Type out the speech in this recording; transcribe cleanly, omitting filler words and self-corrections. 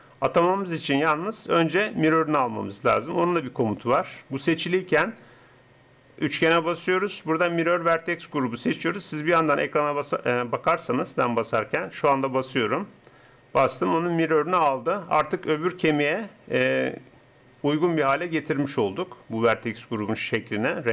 Atamamız için yalnız önce mirror'ını almamız lazım. Onun da bir komutu var. Bu seçiliyken üçgene basıyoruz. Burada mirror vertex grubu seçiyoruz. Siz bir yandan ekrana bakarsanız, ben basarken şu anda basıyorum. Bastım, onun mirror'ını aldı. Artık öbür kemiğe uygun bir hale getirmiş olduk bu vertex grubun şekline.